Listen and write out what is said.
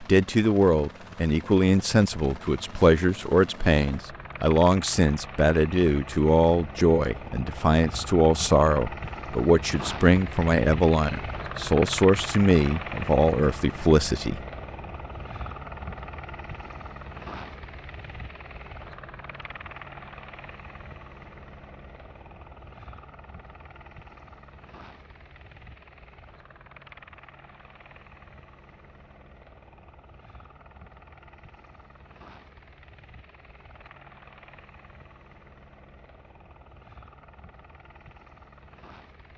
dead to the world, and equally insensible to its pleasures or its pains, I long since bade adieu to all joy and defiance to all sorrow but what should spring from my Evelina, sole source to me of all earthly felicity.